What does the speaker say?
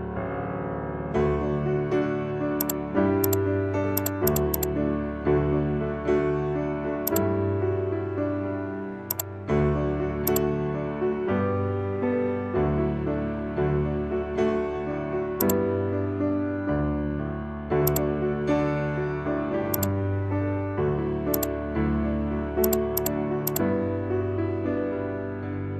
(no speech)